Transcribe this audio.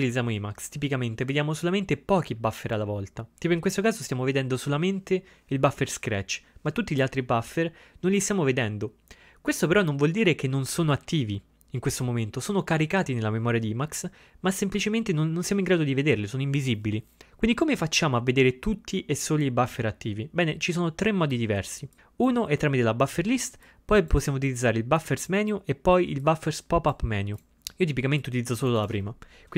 utilizziamo Emacs, tipicamente vediamo solamente pochi buffer alla volta. Tipo in questo caso stiamo vedendo solamente il buffer Scratch, ma tutti gli altri buffer non li stiamo vedendo. Questo però non vuol dire che non sono attivi in questo momento, sono caricati nella memoria di Emacs, ma semplicemente non siamo in grado di vederli, sono invisibili. Quindi come facciamo a vedere tutti e solo i buffer attivi? Bene, ci sono 3 modi diversi. Uno è tramite la buffer list, poi possiamo utilizzare il buffers menu e poi il buffers pop-up menu. Io tipicamente utilizzo solo la prima.